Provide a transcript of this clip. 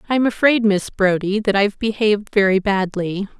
I'm afraid, Miss Brodie, that I've behaved very badly.